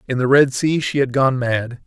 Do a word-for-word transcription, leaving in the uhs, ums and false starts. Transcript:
In the Red Sea she had gone mad.